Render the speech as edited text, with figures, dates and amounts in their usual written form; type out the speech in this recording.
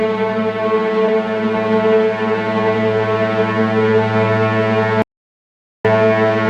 (no speech)